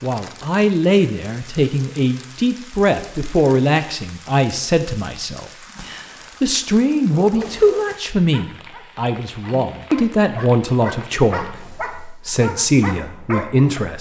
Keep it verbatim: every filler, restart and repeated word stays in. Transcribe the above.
While I lay there taking a deep breath before relaxing, I said to myself, "The strain will be too much for me." I was wrong. "Why did that want a lot of chalk?" said Celia with interest.